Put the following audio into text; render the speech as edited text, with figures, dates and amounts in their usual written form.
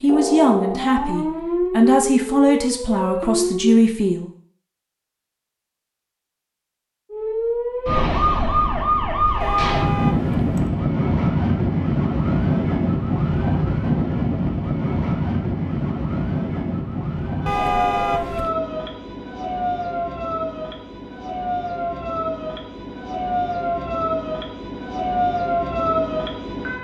He was young and happy, and as he followed his plough across the dewy field,